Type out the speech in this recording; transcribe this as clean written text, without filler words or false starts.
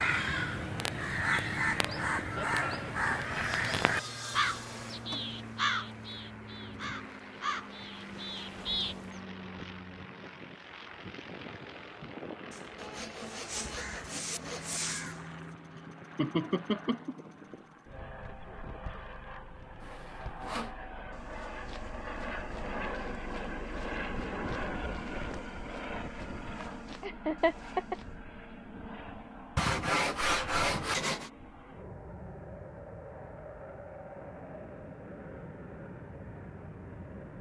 (no speech)